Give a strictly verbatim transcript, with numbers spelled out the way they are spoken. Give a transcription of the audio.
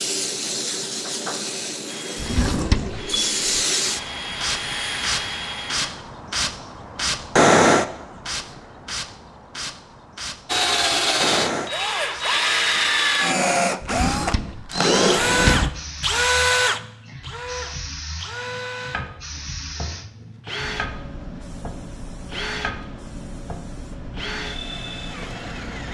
(no speech)